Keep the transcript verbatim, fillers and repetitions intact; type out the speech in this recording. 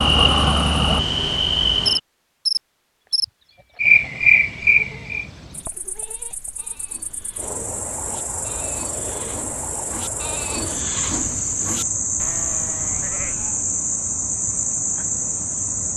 (no speech)